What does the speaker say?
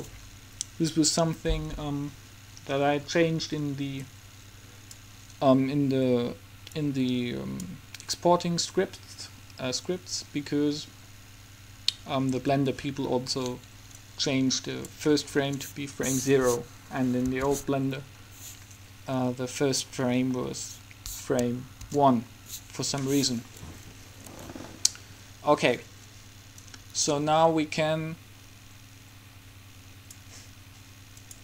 This was something that I changed in the exporting scripts because the Blender people also changed the first frame to be frame 0, and in the old Blender the first frame was frame 1 for some reason. Okay, so now we can